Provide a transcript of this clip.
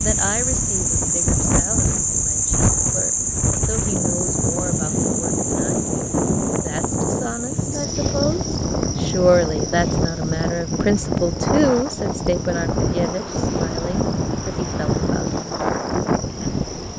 that I receive a bigger salary than my chief clerk, though he knows more about the work than I do. That's dishonest, I suppose? Surely that's not a matter of principle, too, said Stepan Arkadyevitch, smiling, as he felt about it.